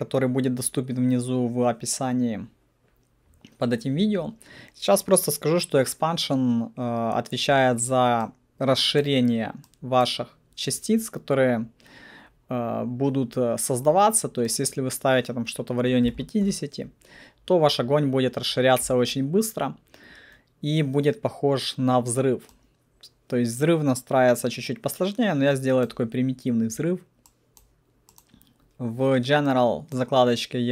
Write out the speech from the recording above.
который будет доступен внизу в описании под этим видео. Сейчас просто скажу, что Expansion отвечает за расширение ваших частиц, которые будут создаваться. То есть, если вы ставите там что-то в районе 50, то ваш огонь будет расширяться очень быстро и будет похож на взрыв. То есть взрыв настраивается чуть-чуть посложнее, но я сделаю такой примитивный взрыв. В General закладочке